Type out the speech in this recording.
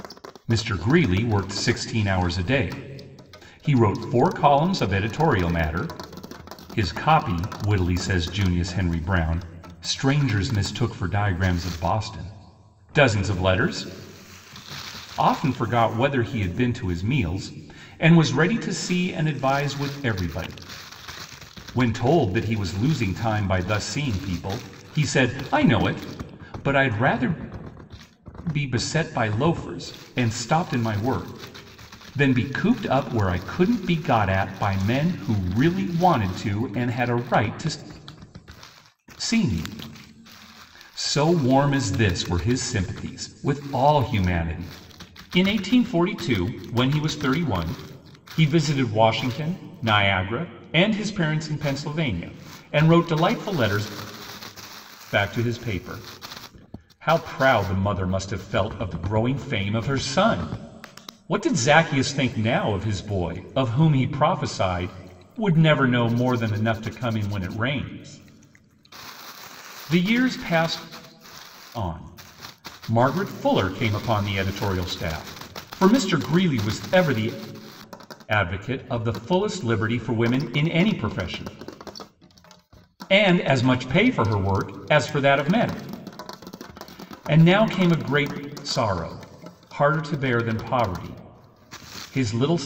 Mr. Greeley worked 16 hours a day. He wrote 4 columns of editorial matter. His copy, wittily says Junius Henry Brown, strangers mistook for diagrams of Boston. Dozens of letters. Often forgot whether he had been to his meals, and was ready to see and advise with everybody. When told that he was losing time by thus seeing people, he said, "I know it, but I'd rather be beset by loafers and stopped in my work than be cooped up where I couldn't be got at by men who really wanted to and had a right to see me." So warm as this were his sympathies with all humanity. In 1842, when he was 31, he visited Washington, Niagara, and his parents in Pennsylvania, and wrote delightful letters back to his paper. How proud the mother must have felt of the growing fame of her son! What did Zacchaeus think now of his boy, of whom he prophesied would never know more than enough to come in when it rains? The years passed on. Margaret Fuller came upon the editorial staff, for Mr. Greeley was ever the advocate of the fullest liberty for women in any profession, and as much pay for her work as for that of men. And now came a great sorrow, harder to bear than poverty. His little